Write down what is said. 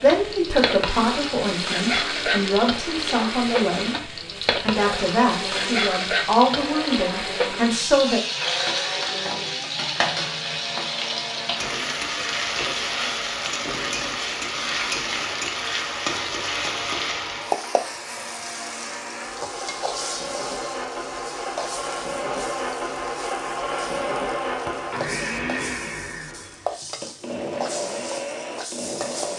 Then he took the pot of ointment and rubbed himself on the leg, and after that he rubbed all the wounded, and so that